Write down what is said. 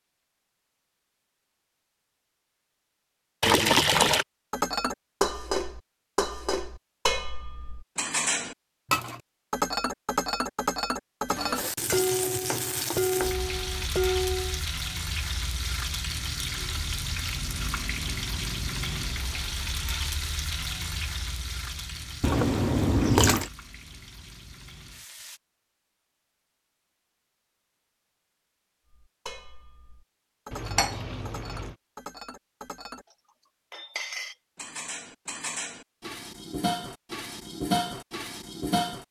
(no speech)